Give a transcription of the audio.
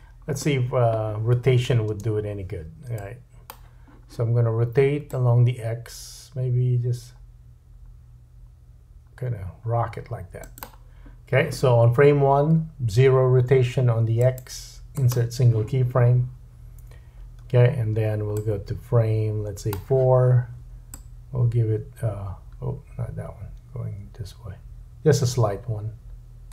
Let's see if rotation would do it any good. All right. So I'm going to rotate along the X, maybe just kind of rock it like that. Okay, so on frame 1, 0 rotation on the X, insert single keyframe. Okay, and then we'll go to frame, let's say 4. We'll give it, oh, not that one, going this way. Just a slight one.